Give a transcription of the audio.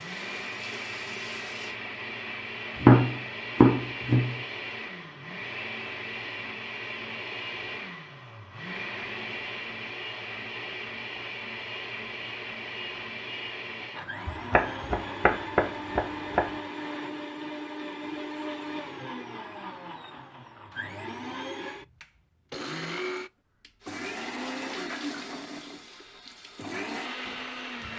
(no speech)